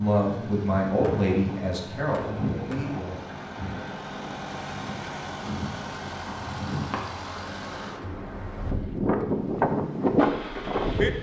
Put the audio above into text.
love with my old lady as Carolyn the Eagle.